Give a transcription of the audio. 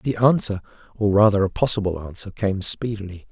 The answer, or rather a possible answer, came speedily.